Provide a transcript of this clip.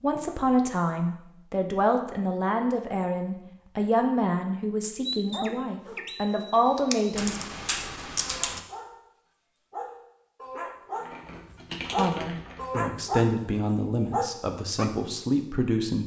Once upon a time there dwelt in the land of Erin a young man who was seeking a wife, and of all the maidens were extended beyond the limits of the simple sleep-producing